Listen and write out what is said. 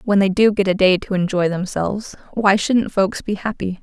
When they do get a day to enjoy themselves, why shouldn't folks be happy?